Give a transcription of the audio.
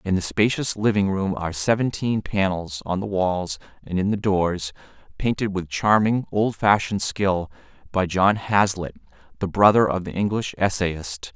In the spacious living room are 17 panels on the walls and in the doors, painted with charming, old-fashioned skill by John Hazlitt, the brother of the English essayist